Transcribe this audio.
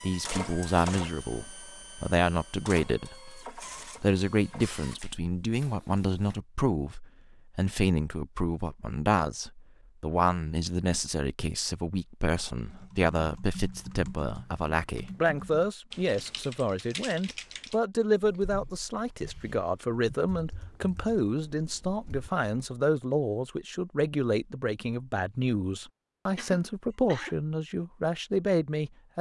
These peoples are miserable, but they are not degraded. There is a great difference between doing what one does not approve, and feigning to approve what one does. The one is the necessary case of a weak person, the other befits the temper of a lackey. Blank verse, yes, so far as it went, but delivered without the slightest regard for rhythm, and composed in stark defiance of those laws which should regulate the breaking of bad news. My sense of proportion, as you rashly bade me,